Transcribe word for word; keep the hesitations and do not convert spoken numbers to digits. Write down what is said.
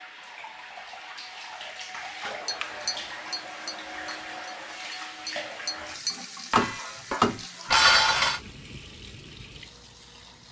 (no speech)